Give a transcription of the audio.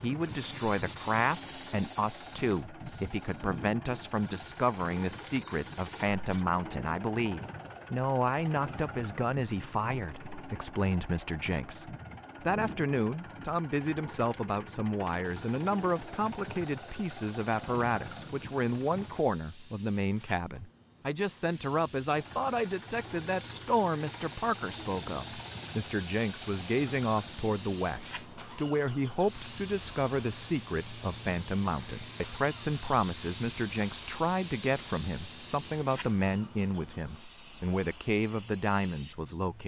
He would destroy the craft and us too if he could prevent us from discovering the secret of Phantom Mountain, I believe. No, I knocked up his gun as he fired, explained Mr. Jenks. That afternoon, Tom busied himself about some wires and a number of complicated pieces of apparatus which were in one corner of the main cabin. I just sent her up as I thought I detected that storm Mr. Parker spoke of. Mr. Jenks was gazing off toward the west, to where he hoped to discover the secret of Phantom Mountain. By threats and promises, Mr. Jenks tried to get from him something about the men in with him and where the Cave of the Diamonds was located.